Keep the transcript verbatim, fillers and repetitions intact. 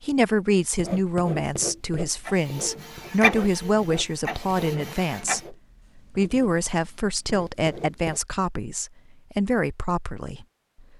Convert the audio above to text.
He never reads his new romance to his friends, nor do his well-wishers applaud in advance. Reviewers have first tilt at advance copies, and very properly.